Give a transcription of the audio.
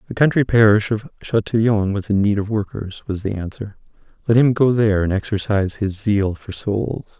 The country parish of Châtillon was in need of workers, was the answer. Let him go there and exercise his zeal for souls.